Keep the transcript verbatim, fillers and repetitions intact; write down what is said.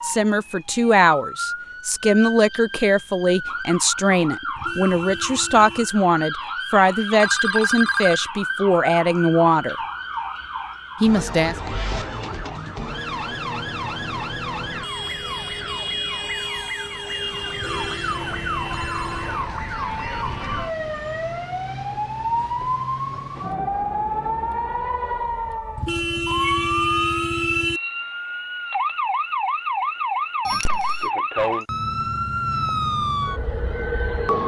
Simmer for two hours. Skim the liquor carefully and strain it. When a richer stock is wanted, fry the vegetables and fish before adding the water. He must ask. Different tone.